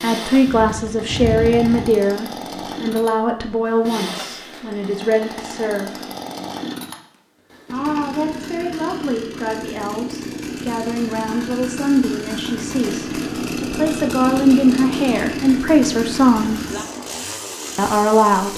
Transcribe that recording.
Add 3 glasses of sherry and Madeira and allow it to boil once. When it is ready to serve. "Ah, that's very lovely," cried the elves, gathering round little Sunbeam as she ceased, to place a garland in her hair and praise her song. Are allowed.